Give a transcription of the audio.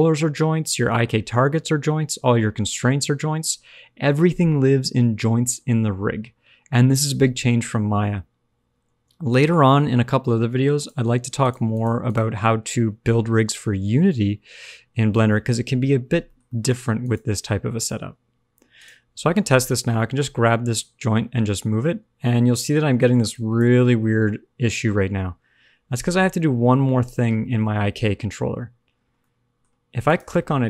are joints, your IK targets are joints, all your constraints are joints. Everything lives in joints in the rig. And this is a big change from Maya. Later on in a couple of other videos, I'd like to talk more about how to build rigs for Unity in Blender, because it can be a bit different with this type of a setup. So I can test this now. I can just grab this joint and just move it. And you'll see that I'm getting this really weird issue right now. That's because I have to do one more thing in my IK controller. If I click on a